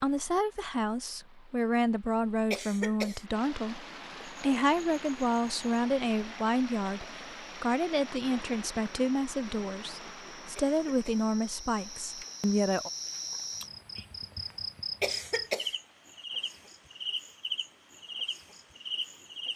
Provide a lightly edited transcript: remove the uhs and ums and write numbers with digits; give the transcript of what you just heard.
On the side of the house, where ran the broad road from Rouen to Darntal, a high rugged wall surrounded a wide yard, guarded at the entrance by 2 massive doors, studded with enormous spikes. And yet